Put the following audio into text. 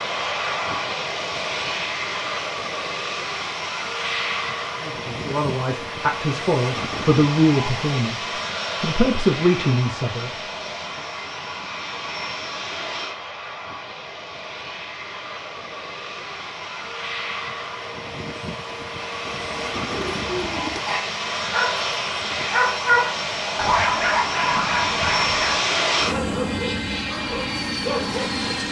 Or otherwise act as foil for the real performer, for the purpose of reaching these suburbs.